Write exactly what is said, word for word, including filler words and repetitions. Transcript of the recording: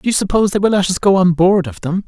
Do you suppose they will let us go on board of them?